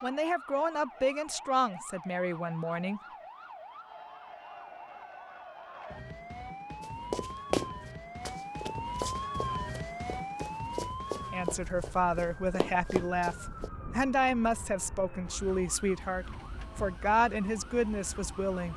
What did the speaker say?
"When they have grown up big and strong," said Mary one morning. Answered her father with a happy laugh. "And I must have spoken truly, sweetheart, for God in his goodness was willing